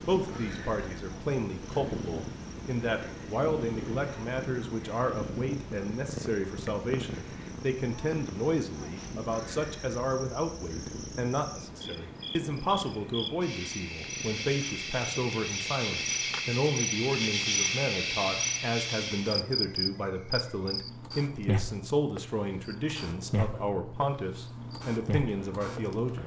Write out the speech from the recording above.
Both of these parties are plainly culpable, in that, while they neglect matters which are of weight and necessary for salvation, they contend noisily about such as are without weight and not necessary. It is impossible to avoid this evil when faith is passed over in silence, and only the ordinances of men are taught, as has been done hitherto by the pestilent, impious, and soul-destroying traditions of our pontiffs and opinions of our theologians.